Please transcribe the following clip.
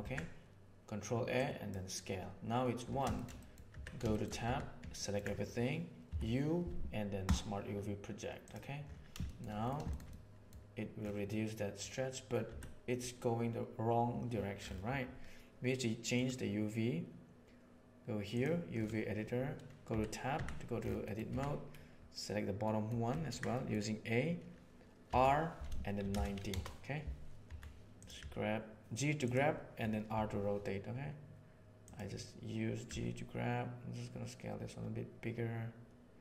Okay, Control A and then scale. Now it's 1. Go to tab, select everything, U, and then Smart UV Project. Okay, now it will reduce that stretch, but it's going the wrong direction, right? We need to change the UV. Go here, UV editor, go to tab to go to edit mode, select the bottom one as well using A, R, and then 90. Okay, just grab G to grab and then R to rotate. Okay, I just use G to grab. I'm just gonna scale this one a bit bigger.